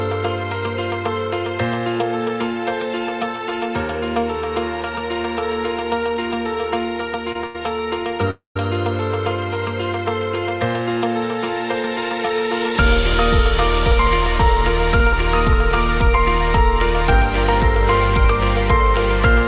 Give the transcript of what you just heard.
(no speech)